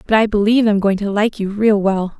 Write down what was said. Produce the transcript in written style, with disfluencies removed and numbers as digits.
but I believe I'm going to like you real well.